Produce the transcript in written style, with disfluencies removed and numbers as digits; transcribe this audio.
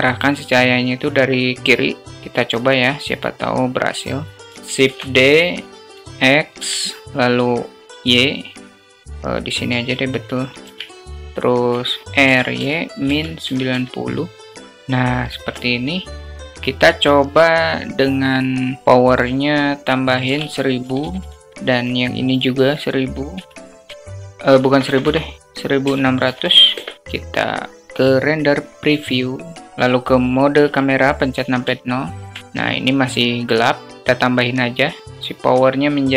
arahkan si cahayanya itu dari kiri. Kita coba ya, siapa tahu berhasil. Shift D, X, lalu Y. Di sini aja deh, betul. Terus RY min 90. Nah, seperti ini. Kita coba dengan powernya tambahin 1000 dan yang ini juga 1000. Bukan 1000 deh, 1600. Kita ke render preview, lalu ke mode kamera, pencet numpad 0. Nah, ini masih gelap, kita tambahin aja si powernya menjadi